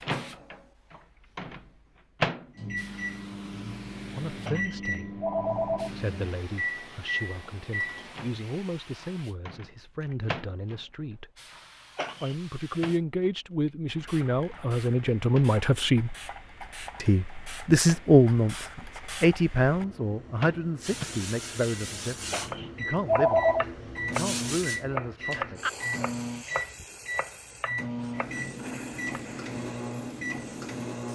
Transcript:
"On a Thursday," said the lady, as she welcomed him, using almost the same words as his friend had done in the street. "I'm particularly engaged with Mrs. Greenow, as any gentleman might have seen." "This is all nonsense. £80 or 160 makes very little difference. You can't live on it. You can't ruin Eleanor's prospects."